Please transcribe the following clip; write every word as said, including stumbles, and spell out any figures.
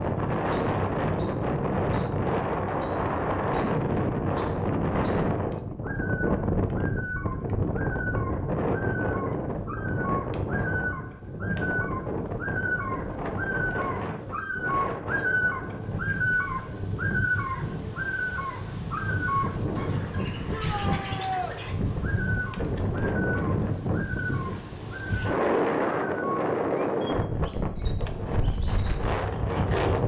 (no speech)